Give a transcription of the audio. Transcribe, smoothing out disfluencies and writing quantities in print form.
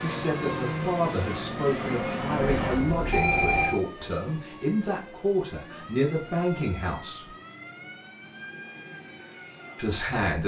She said that her father had spoken of hiring a lodging for a short term in that quarter near the banking house. His hand